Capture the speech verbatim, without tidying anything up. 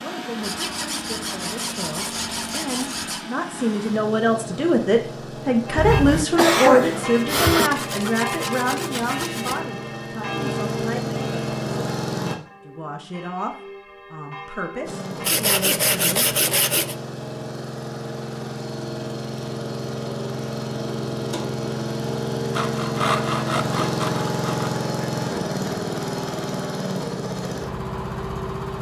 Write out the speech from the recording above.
Jonathan was just and, not seeming to know what else to do with it, had cut it loose from the cord that served as a mask and wrapped it round and round his body, tying himself lightly to wash it off on purpose.